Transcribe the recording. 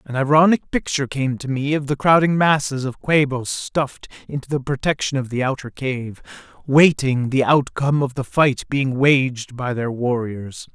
An ironic picture came to me of the crowding masses of Quabos stuffed into the protection of the outer cave, waiting the outcome of the fight being waged by their warriors.